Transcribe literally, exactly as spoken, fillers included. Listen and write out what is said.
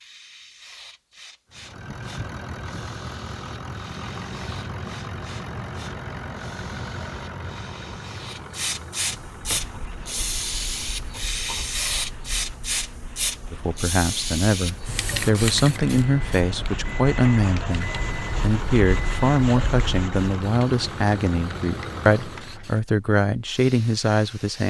Before perhaps than ever, there was something in her face which quite unmanned him, and appeared far more touching than the wildest agony, cried Arthur Gride, shading his eyes with his hand.